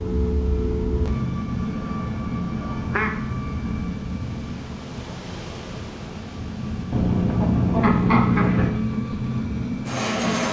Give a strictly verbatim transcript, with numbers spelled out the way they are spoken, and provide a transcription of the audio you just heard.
(no speech)